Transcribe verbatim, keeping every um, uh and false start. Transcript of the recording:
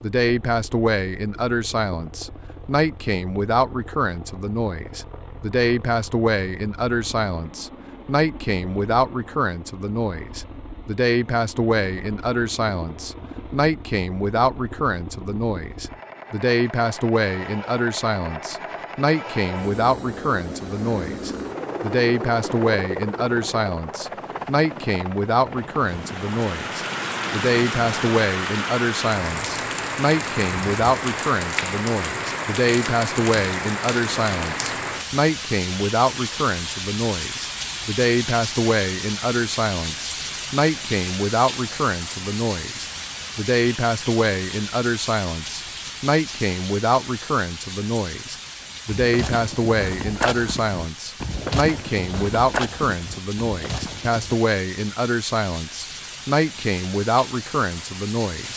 The day passed away in utter silence. Night came without recurrence of the noise. The day passed away in utter silence. Night came without recurrence of the noise. The day passed away in utter silence. Night came without recurrence of the noise. The day passed away in utter silence. Night came without recurrence of the noise. The day passed away in utter silence. Night came without recurrence of the noise. The day passed away in utter silence. Night came without recurrence of the noise. The day passed away in utter silence. Night came without recurrence of the noise. The day passed away in utter silence. Night came without recurrence of the noise. The day passed away in utter silence. Night came without recurrence of the noise. The day passed away in utter silence. Night came without recurrence of the noise. Passed away in utter silence. Night came without recurrence of the noise.